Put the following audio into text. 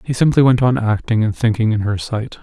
He simply went on acting and thinking in her sight.